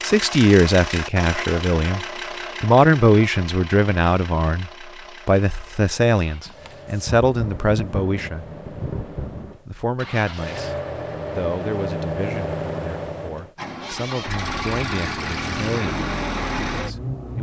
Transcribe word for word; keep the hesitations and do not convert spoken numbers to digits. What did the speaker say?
Sixty years after the capture of Ilium, the modern Boeotians were driven out of Arne by the Thessalians and settled in the present Boeotia. The former Cadmites, though there was a division of them there before, some of whom joined the expedition early in the